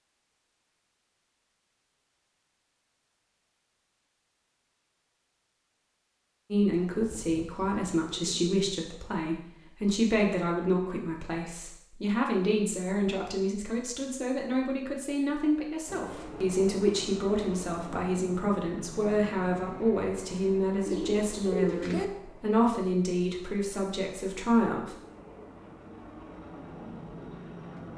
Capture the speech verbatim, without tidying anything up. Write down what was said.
And could see quite as much as she wished of the play, and she begged that I would not quit my place. "You have indeed, sir," interrupted Missus Coates, "stood so that nobody could see nothing but yourself." These into which he brought himself by his improvidence were, however, always to him matters of jest and raillery, and often, indeed, proved subjects of triumph.